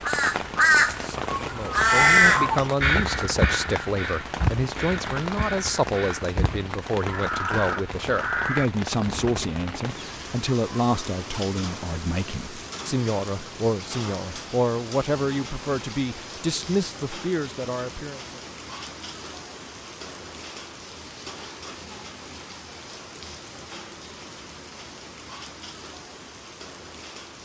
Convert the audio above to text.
Mostly he had become unused to such stiff labor, and his joints were not as supple as they had been before he went to dwell with the sheriff. He gave me some saucy answer, until at last I told him I'd make him. Signora, or signor, or whatever you prefer to be, dismiss the fears that our appearance...